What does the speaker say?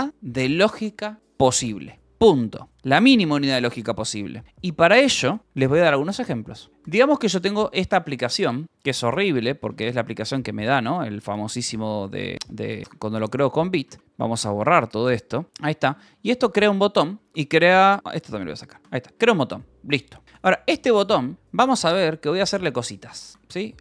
de lógica posible. Punto. La mínima unidad de lógica posible. Y para ello les voy a dar algunos ejemplos. Digamos que yo tengo esta aplicación, que es horrible porque es la aplicación que me da, ¿no? El famosísimo de cuando lo creo con bit. Vamos a borrar todo esto. Ahí está. Y esto crea un botón y crea... Esto también lo voy a sacar. Ahí está. Crea un botón. Listo. Ahora, este botón, vamos a ver que voy a hacerle cositas, ¿sí?